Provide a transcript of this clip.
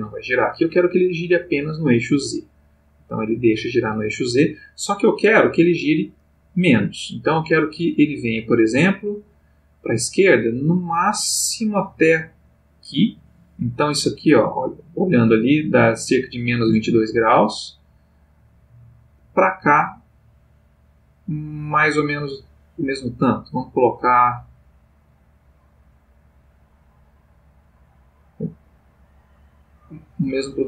não vai girar aqui, eu quero que ele gire apenas no eixo Z. Então ele deixa girar no eixo Z, só que eu quero que ele gire menos. Então eu quero que ele venha, por exemplo, para a esquerda, no máximo até aqui. Então isso aqui, ó, olhando ali, dá cerca de menos 22 graus. Para cá, mais ou menos o mesmo tanto. Vamos colocar... o mesmo